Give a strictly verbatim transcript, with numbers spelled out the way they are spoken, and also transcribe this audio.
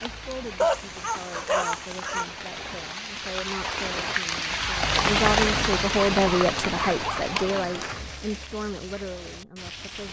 I forwarded this to Giselle as well for listening to that show, if I had not failed to mention. It was obviously before it ever get to the heights that daylight and storm it literally, unless the